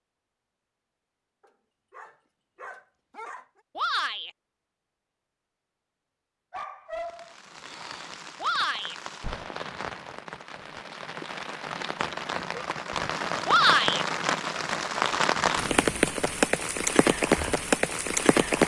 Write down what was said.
Why?